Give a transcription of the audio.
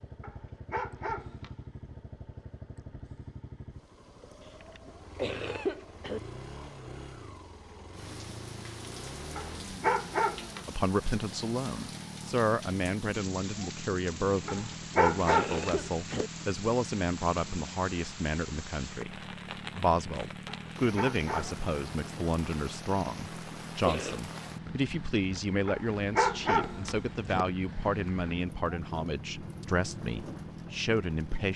Upon repentance alone, sir, a man bred in London will carry a burthen, or run, or wrestle, as well as a man brought up in the hardiest manner in the country. Boswell. Good living, I suppose, makes the Londoners strong. Johnson. But if you please, you may let your lands cheap, and so get the value part in money and part in homage. Dressed me. Showed an impatience